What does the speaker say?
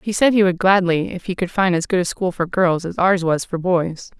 He said he would gladly if he could find as good a school for girls as ours was for boys.